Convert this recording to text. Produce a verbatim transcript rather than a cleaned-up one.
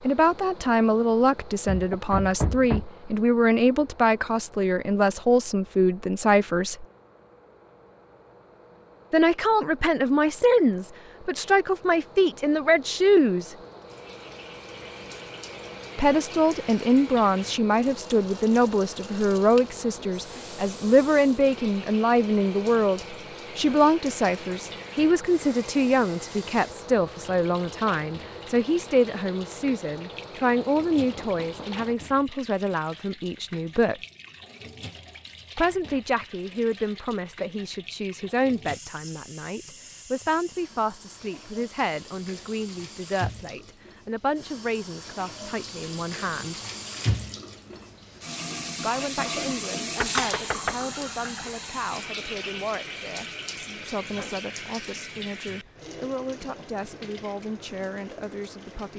In about that time a little luck descended upon us three, and we were enabled to buy costlier and less wholesome food than ciphers. Then I can't repent of my sins, but strike off my feet in the red shoes. Pedestaled and in bronze, she might have stood with the noblest of her heroic sisters, as liver and bacon enlivening the world. She belonged to Cyphers. He was considered too young to be kept still for so long a time, so he stayed at home with Susan, trying all the new toys and having samples read aloud from each new book. Presently Jackie, who had been promised that he should choose his own bedtime that night, was found to be fast asleep with his head on his green leaf dessert plate and a bunch of raisins clasped tightly in one hand. Guy went back to England and heard that the terrible dun-coloured cow had appeared in Warwickshire. Top in a set of office furniture, a roller-top desk, a revolving chair, and others of the puppy